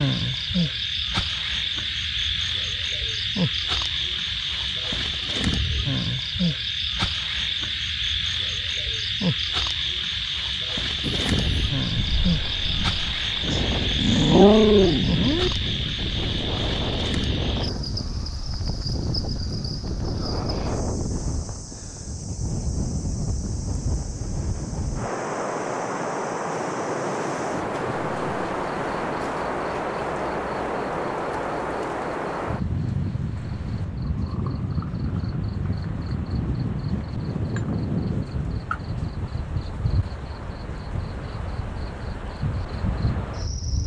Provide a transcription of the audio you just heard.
(no speech)